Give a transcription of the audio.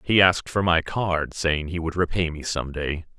He asked for my card, saying he would repay me someday.